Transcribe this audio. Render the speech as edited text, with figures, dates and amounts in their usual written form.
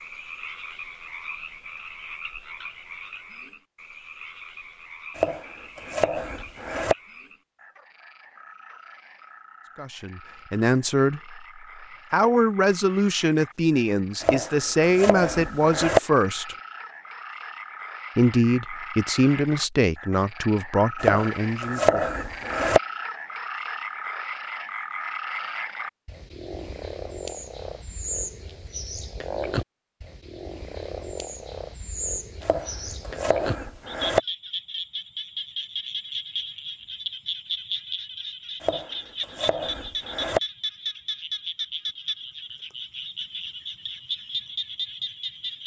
And answered, "Our resolution, Athenians, is the same as it was at first." Indeed, it seemed a mistake not to have brought down engines.